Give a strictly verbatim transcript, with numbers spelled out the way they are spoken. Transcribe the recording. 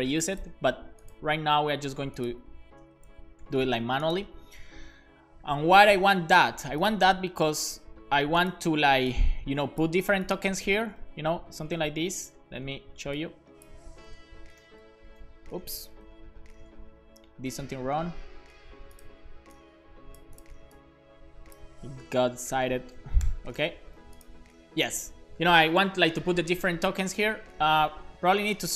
use it, but right now we are just going to do it like manually. And why I want that? I want that because I want to, like, you know, put different tokens here, you know, something like this. Let me show you. Oops, did something wrong. It got decided. Okay, yes, you know, I want like to put the different tokens here. Uh, probably need to